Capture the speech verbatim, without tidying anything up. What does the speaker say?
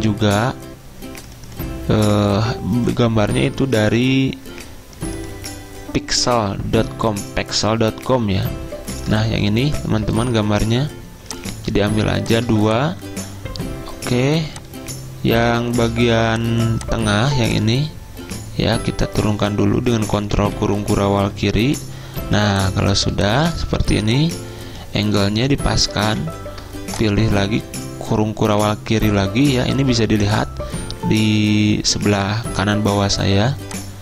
juga eh, gambarnya itu dari pixel dot com, pixel dot com ya. Nah, yang ini teman-teman gambarnya. Jadi ambil aja dua. Oke. Yang bagian tengah yang ini ya, kita turunkan dulu dengan kontrol kurung kurawal kiri. Nah, kalau sudah seperti ini, angle-nya dipaskan. Pilih lagi kurung kurawal kiri lagi ya. Ini bisa dilihat di sebelah kanan bawah saya.